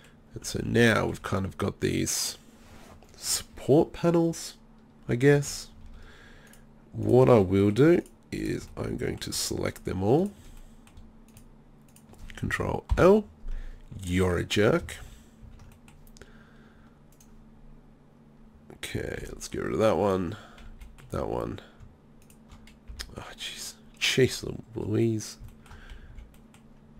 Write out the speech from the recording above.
And so now we've kind of got these support panels, I guess. What I will do is I'm going to select them all. Control L. You're a jerk. Okay, let's get rid of that one. That one. Oh, jeez. Jeez Louise.